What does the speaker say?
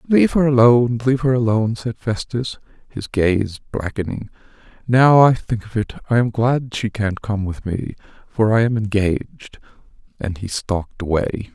"Leave her alone," said Festus, his gaze blackening. "Now I think of it, I am glad she can't come with me, for I am engaged." And he stalked away.